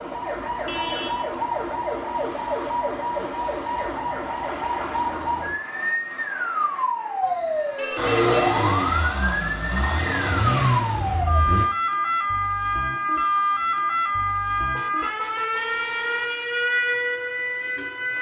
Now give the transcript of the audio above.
(no speech)